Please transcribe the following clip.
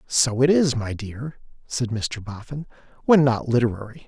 "So it is, my dear," said Mr. Boffin, when not literary.